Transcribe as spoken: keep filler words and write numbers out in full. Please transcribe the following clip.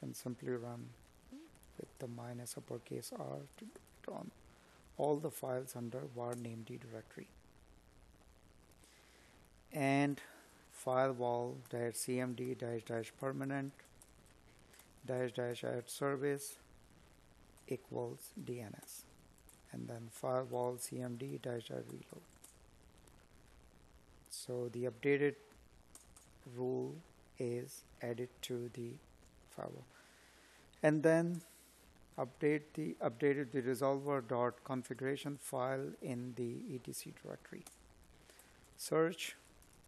and simply run with the minus uppercase R to put on all the files under var named directory. And file wall dash cmd dash dash permanent dash dash add service equals D N S, and then file wall cmd dash dash reload. So the updated rule is added to the firewall, and then update the updated the resolver dot configuration file in the etc directory. Search